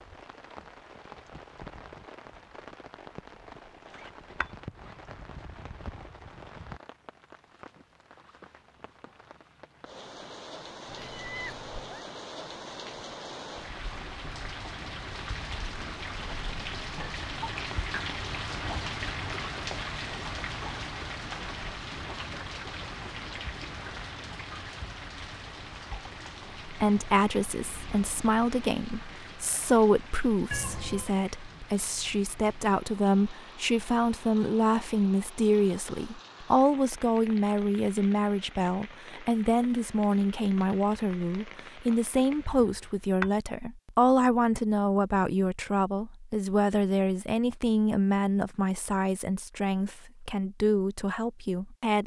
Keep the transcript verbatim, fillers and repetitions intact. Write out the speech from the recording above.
And addresses, and smiled again. So it proves, she said. As she stepped out to them, she found them laughing mysteriously. All was going merry as a marriage bell, and then this morning came my Waterloo, in the same post with your letter. All I want to know about your trouble is whether there is anything a man of my size and strength can do to help you. Had